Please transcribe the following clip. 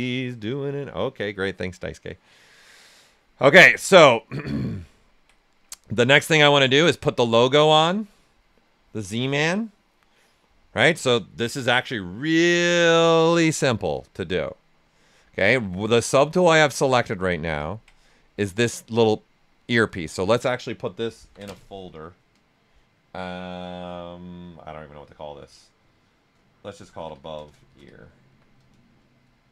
He's doing it. Okay, great. Thanks, Daisuke. Okay, so the next thing I want to do is put the logo on the Z-Man. Right? So this is actually really simple to do. Okay, the subtool I have selected right now is this little earpiece. So let's actually put this in a folder. I don't even know what to call this. Let's just call it above ear.